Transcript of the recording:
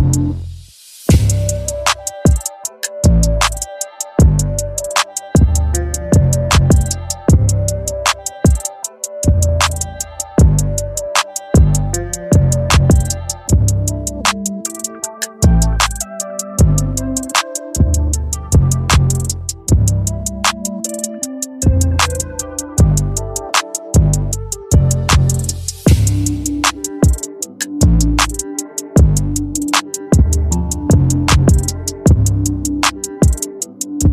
(no speech)